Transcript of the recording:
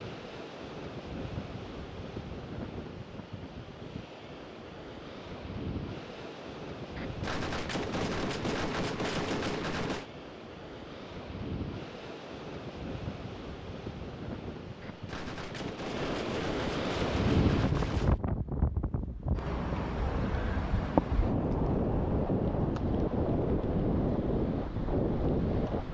(no speech)